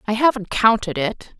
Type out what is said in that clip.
I haven't counted it.